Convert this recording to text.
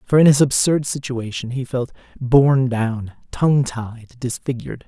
For in his absurd situation he felt borne down, tongue-tied, disfigured.